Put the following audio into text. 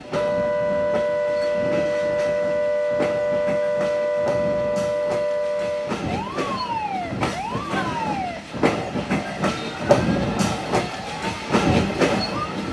(no speech)